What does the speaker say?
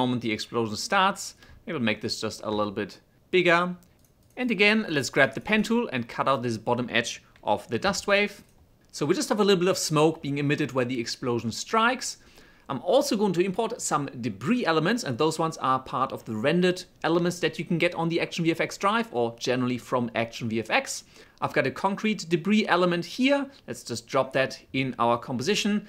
The moment the explosion starts, maybe we'll make this just a little bit bigger. And again, let's grab the pen tool and cut out this bottom edge of the dust wave. So we just have a little bit of smoke being emitted where the explosion strikes. I'm also going to import some debris elements, and those ones are part of the rendered elements that you can get on the Action VFX drive, or generally from Action VFX. I've got a concrete debris element here. Let's just drop that in our composition.